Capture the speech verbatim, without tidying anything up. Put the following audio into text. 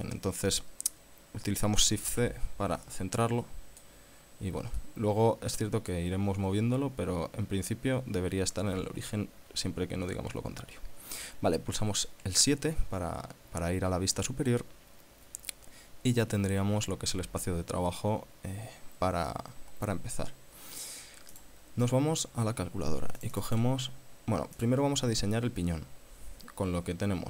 Entonces utilizamos Shift C para centrarlo. Y bueno, luego es cierto que iremos moviéndolo, pero en principio debería estar en el origen siempre que no digamos lo contrario. Vale, pulsamos el siete para, para ir a la vista superior y ya tendríamos lo que es el espacio de trabajo eh, para, para empezar. Nos vamos a la calculadora y cogemos... Bueno, primero vamos a diseñar el piñón, con lo que tenemos